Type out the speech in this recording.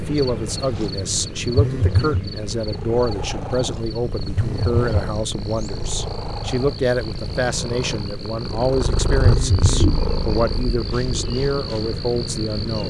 feel of its ugliness, she looked at the curtain as at a door that should presently open between her and a house of wonders. She looked at it with the fascination that one always experiences for what either brings near or withholds the unknown.